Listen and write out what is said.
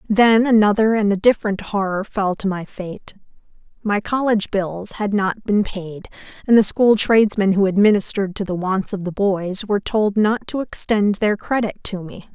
Then another and a different horror fell to my fate. My college bills had not been paid, and the school tradesmen who administered to the wants of the boys were told not to extend their credit to me.